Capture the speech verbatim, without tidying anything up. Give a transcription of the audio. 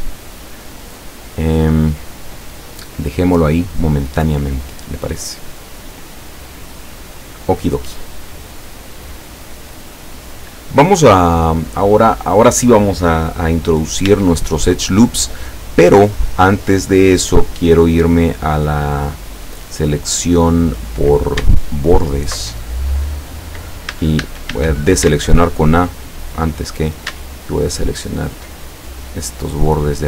Eh, dejémoslo ahí momentáneamente, ¿le parece? Okidoki. Vamos a ahora, ahora sí vamos a, a introducir nuestros edge loops, pero antes de eso quiero irme a la selección por bordes y voy a deseleccionar con A antes que voy a seleccionar estos bordes de